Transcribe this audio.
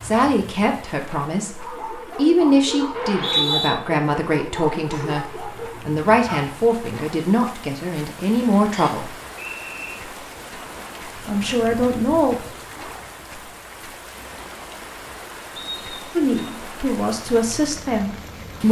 Sally kept her promise, even if she did dream about Grandmother Great talking to her, and the right-hand forefinger did not get her into any more trouble. I'm sure I don't know. Only who was to assist them?